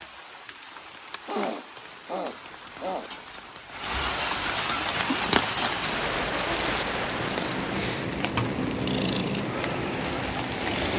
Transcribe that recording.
(no speech)